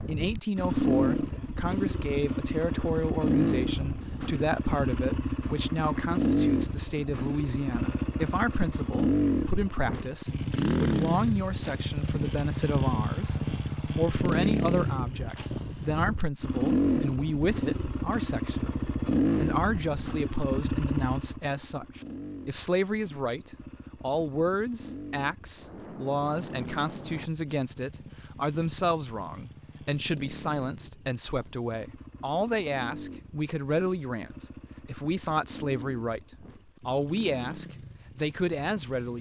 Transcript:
In 1804, Congress gave a territorial organization to that part of it which now constitutes the state of Louisiana. If our principle, put in practice, would long your section for the benefit of ours, or for any other object, then our principle, and we with it, our section, and are justly opposed and denounced as such. If slavery is right, all words, acts, laws, and constitutions against it are themselves wrong, and should be silenced and swept away. All they ask we could readily grant, if we thought slavery right. All we ask they could as readily